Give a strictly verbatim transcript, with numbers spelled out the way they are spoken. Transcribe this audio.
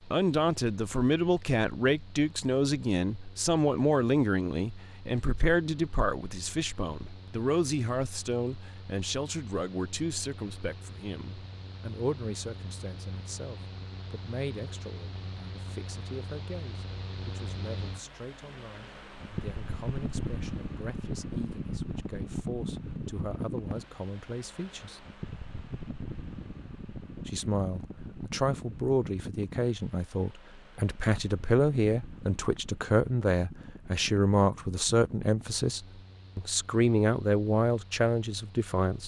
Undaunted, the formidable cat raked Duke's nose again, somewhat more lingeringly, and prepared to depart with his fishbone. The rosy hearthstone and sheltered rug were too circumspect for him. An ordinary circumstance in itself, but made extraordinary by the fixity of her gaze, which was levelled straight on life, with the uncommon expression of breathless eagerness which gave force to her otherwise commonplace features. She smiled, a trifle broadly for the occasion, I thought, and patted a pillow here and twitched a curtain there, as she remarked with a certain emphasis, screaming out their wild challenges of defiance,